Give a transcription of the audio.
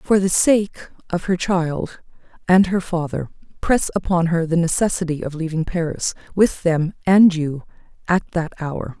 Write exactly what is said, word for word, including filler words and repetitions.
For the sake of her child and her father, press upon her the necessity of leaving Paris with them and you at that hour.